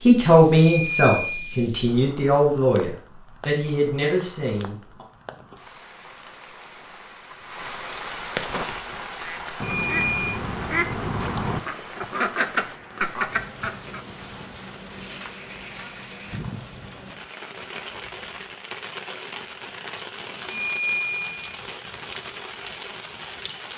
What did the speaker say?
He told me himself, continued the old lawyer, that he had never seen